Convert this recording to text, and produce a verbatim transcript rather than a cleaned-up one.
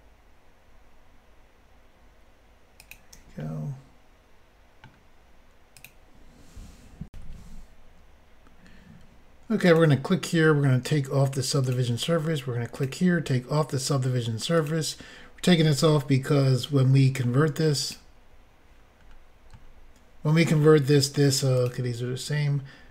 There you go. Okay, we're going to click here. We're going to take off the subdivision service. We're going to click here, take off the subdivision service. We're taking this off because when we convert this, when we convert this, this, uh, okay, these are the same.